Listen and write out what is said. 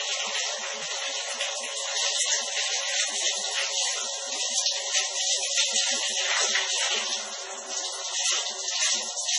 (no speech)